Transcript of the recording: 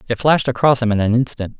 It flashed across him in an instant.